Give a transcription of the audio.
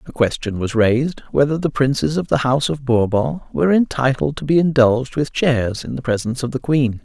A question was raised whether the princes of the House of Bourbon were entitled to be indulged with chairs in the presence of the Queen.